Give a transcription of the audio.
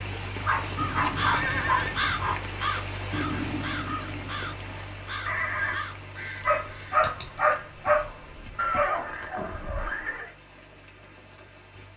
(no speech)